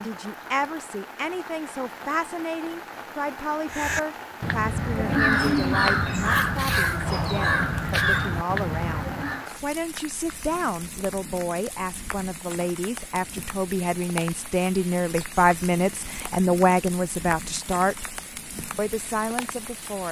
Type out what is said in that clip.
Did you ever see anything so fascinating? Cried Polly Pepper, clasping her hands in delight and not stopping to sit down, but looking all around. Why don't you sit down, little boy? Asked one of the ladies after Toby had remained standing nearly 5 minutes and the wagon was about to start. Enjoy the silence of the forest.